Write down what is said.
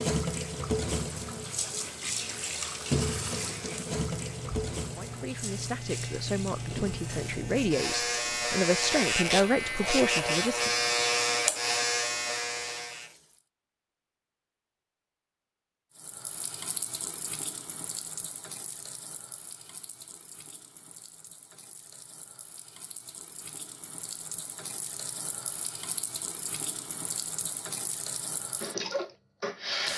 Quite free from the static that so marked the 20th century radios, and of a strength in direct proportion to the distance.